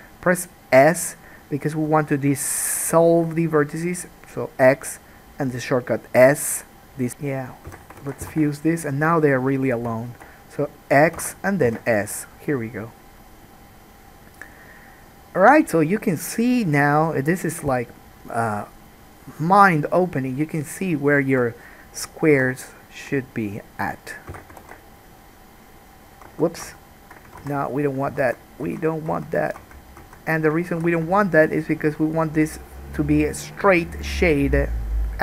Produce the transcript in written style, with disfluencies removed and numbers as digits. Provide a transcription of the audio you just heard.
Press S because we want to dissolve the vertices, so X and the shortcut S. Let's fuse this, and now they are really alone, so X and then S. Here we go. Alright, so you can see now, this is like mind opening. You can see where your squares should be at. Whoops, no, we don't want that. We don't want that. And the reason we don't want that is because we want this to be a straight shade